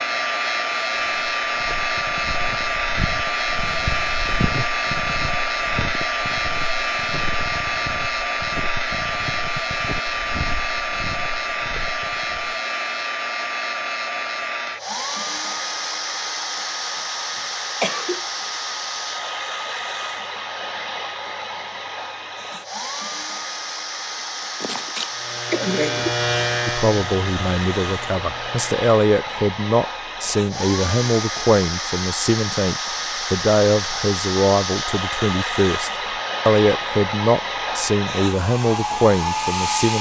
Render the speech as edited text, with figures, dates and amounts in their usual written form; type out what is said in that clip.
Probable he may never recover. Mr. Elliot had not seen either him or the Queen from the 17th, the day of his arrival, to the 21st. Elliot had not seen either him or the Queen from the 17th.